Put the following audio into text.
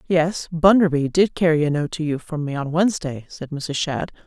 "Yes, Bunderby did carry a note to you from me on Wednesday," said Mrs. Shadd,